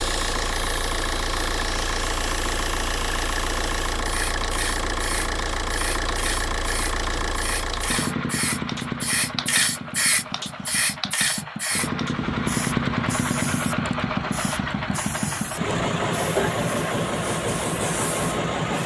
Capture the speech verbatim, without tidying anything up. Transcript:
(no speech)